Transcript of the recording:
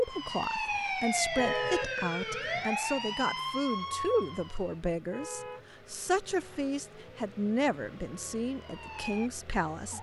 tablecloth and spread it out, and so they got food too, the poor beggars. Such a feast had never been seen at the king's palace,